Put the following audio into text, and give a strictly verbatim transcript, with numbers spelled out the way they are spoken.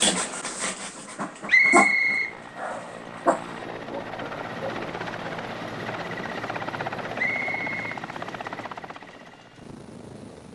(no speech)